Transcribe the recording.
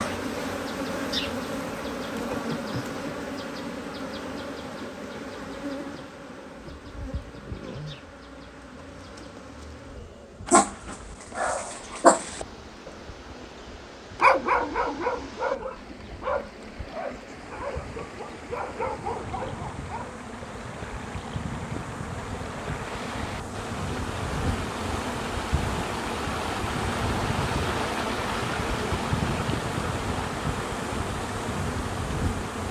(no speech)